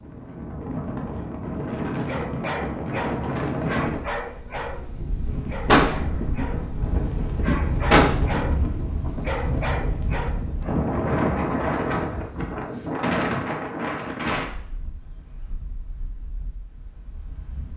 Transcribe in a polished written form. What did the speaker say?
(no speech)